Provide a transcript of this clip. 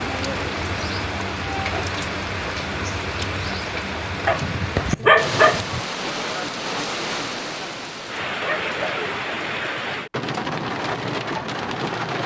(no speech)